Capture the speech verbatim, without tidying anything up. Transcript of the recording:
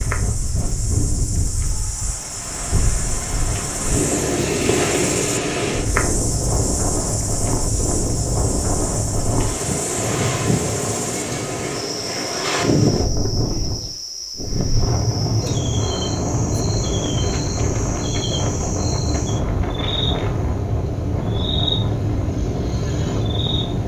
(no speech)